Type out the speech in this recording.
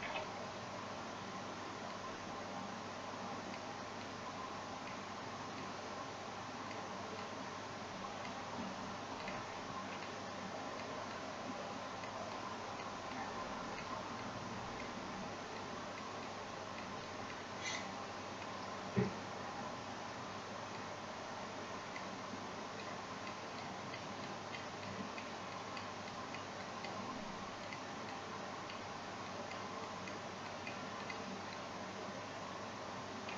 (no speech)